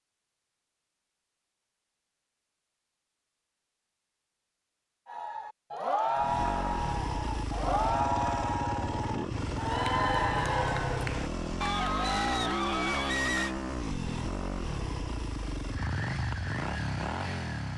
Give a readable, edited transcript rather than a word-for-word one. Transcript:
(no speech)